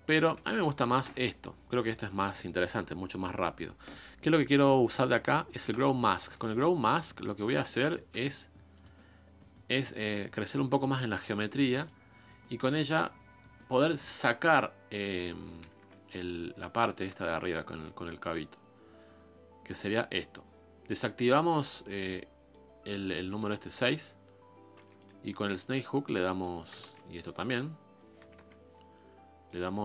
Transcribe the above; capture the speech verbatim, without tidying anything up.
Pero a mí me gusta más esto. Creo que esto es más interesante, mucho más rápido. ¿Qué es lo que quiero usar de acá? Es el Grow Mask. Con el Grow Mask lo que voy a hacer es, es eh, crecer un poco más en la geometría. Y con ella poder sacar eh, el, la parte esta de arriba con el, con el cabito. Que sería esto. Desactivamos eh, el, el número este seis. Y con el Snake Hook le damos... Y esto también. Le damos...